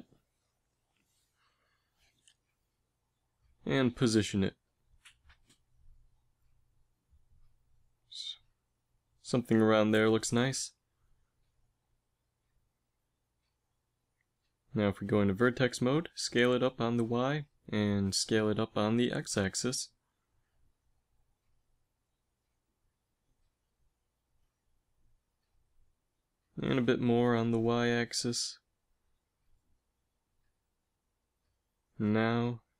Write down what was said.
and position it. Something around there looks nice. Now if we go into vertex mode, scale it up on the Y and scale it up on the X-axis. And a bit more on the Y-axis. Now